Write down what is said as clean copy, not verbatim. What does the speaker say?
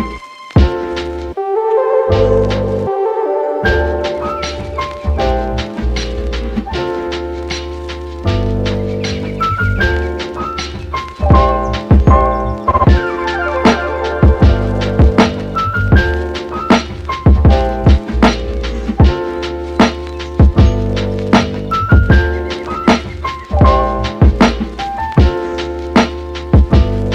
(no speech)